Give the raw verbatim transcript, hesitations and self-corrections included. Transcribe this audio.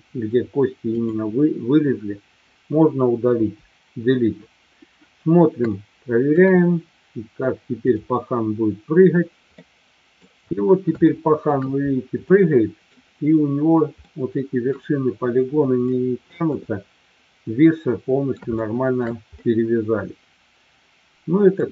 где кости именно вы, вылезли, можно удалить. Delete. Смотрим, проверяем, как теперь пахан будет прыгать. И вот теперь пахан, вы видите, прыгает, и у него вот эти вершины полигона не тянутся, веса полностью нормально перевязали. Ну это